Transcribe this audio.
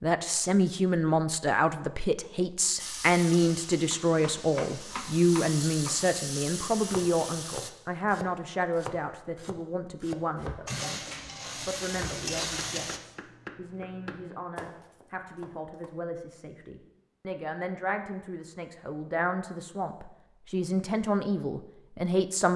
That semi-human monster out of the pit hates and means to destroy us all. You and me, certainly, and probably your uncle. I have not a shadow of doubt that he will want to be one with us. But remember, we are his guests. His name, his honor, have to be thought of as well as his safety. Nigger then dragged him through the snake's hole down to the swamp. She is intent on evil, and hates some